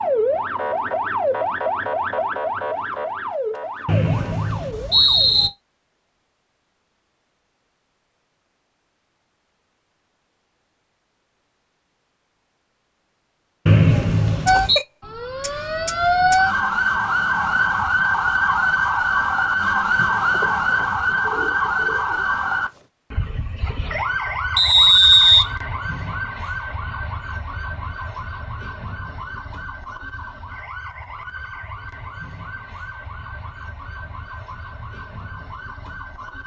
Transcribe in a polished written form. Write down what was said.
(no speech)